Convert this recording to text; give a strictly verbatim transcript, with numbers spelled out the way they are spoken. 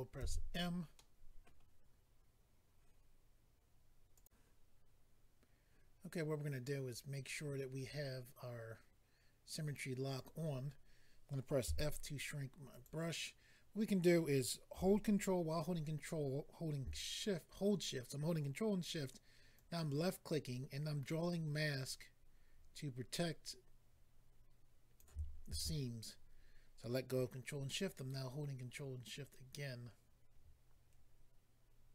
We'll press M. Okay, what we're going to do is make sure that we have our symmetry lock on. I'm going to press F to shrink my brush. What we can do is hold control while holding control, holding shift, hold shift. I'm holding control and shift. Now I'm left clicking and I'm drawing mask to protect the seams. So I let go of control and shift. I'm now holding control and shift again.